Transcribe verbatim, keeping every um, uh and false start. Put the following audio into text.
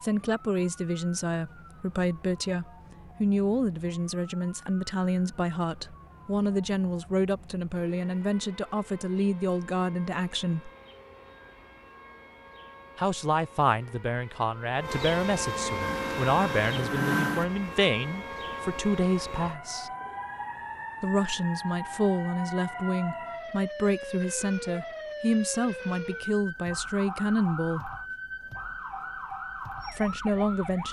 Then Claparède's division, sire, replied Berthier, who knew all the divisions, regiments, and battalions by heart. One of the generals rode up to Napoleon and ventured to offer to lead the Old Guard into action. How shall I find the Baron Conrad to bear a message to him, when our Baron has been looking for him in vain for two days past? The Russians might fall on his left wing, might break through his centre. He himself might be killed by a stray cannonball. French no longer ventured